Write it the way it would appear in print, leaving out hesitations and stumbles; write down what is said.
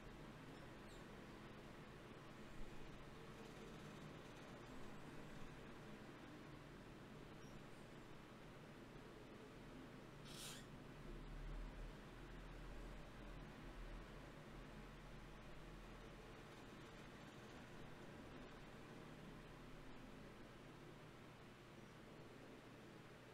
(no speech)